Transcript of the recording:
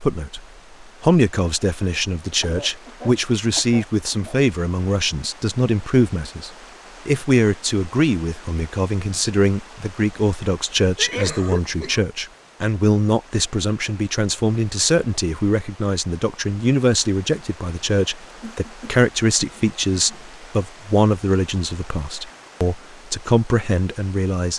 Footnote: Homyakov's definition of the Church, which was received with some favour among Russians, does not improve matters. If we are to agree with Homyakov in considering the Greek Orthodox Church as the one true Church, and will not this presumption be transformed into certainty if we recognise in the doctrine universally rejected by the Church the characteristic features of one of the religions of the past? Or to comprehend and realise